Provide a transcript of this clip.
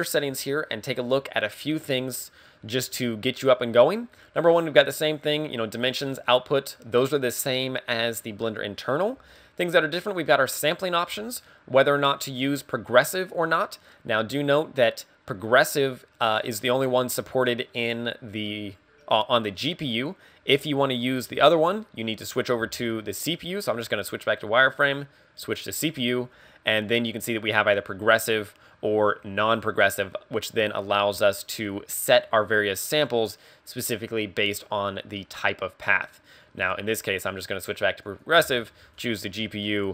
settings here and take a look at a few things just to get you up and going. Number one, we've got the same thing, dimensions, output. Those are the same as the Blender internal. Things that are different, we've got our sampling options, whether or not to use progressive or not. Now, do note that progressive is the only one supported in the on the GPU. If you want to use the other one, you need to switch over to the CPU. So I'm just going to switch back to wireframe, switch to CPU, and then you can see that we have either progressive or non-progressive, which then allows us to set our various samples specifically based on the type of path. Now, in this case, I'm just going to switch back to progressive, choose the GPU,